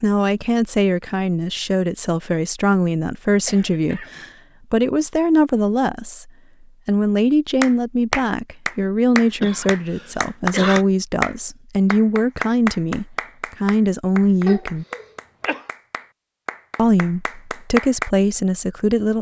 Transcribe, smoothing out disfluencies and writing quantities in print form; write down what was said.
No, I can't say your kindness showed itself very strongly in that first interview, but it was there nevertheless. And when Lady Jane led me back, your real nature asserted itself, as it always does. And you were kind to me, kind as only you can. Volume took his place in a secluded little